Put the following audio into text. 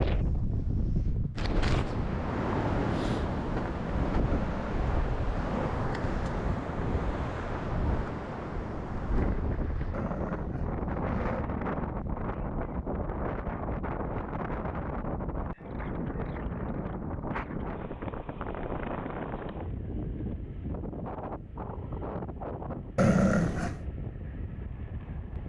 (no speech)